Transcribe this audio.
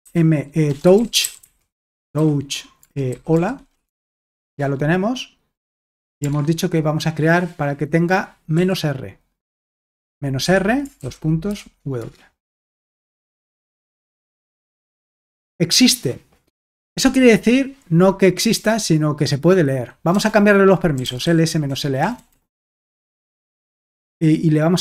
touch, hola, ya lo tenemos. Y hemos dicho que vamos a crear para que tenga -R. -R, 2 puntos, W. Existe. Eso quiere decir no que exista, sino que se puede leer. Vamos a cambiarle los permisos, ls-la. Y le vamos